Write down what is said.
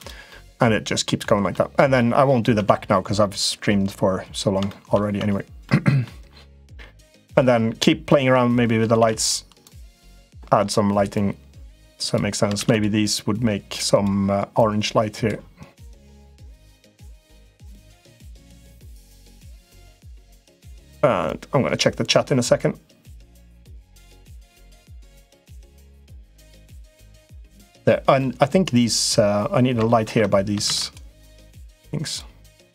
And it just keeps going like that. And then I won't do the back now because I've streamed for so long already anyway. And then keep playing around maybe with the lights. Add some lighting so it makes sense. Maybe these would make some orange light here. And I'm going to check the chat in a second. There, and I think these, I need a light here by these things.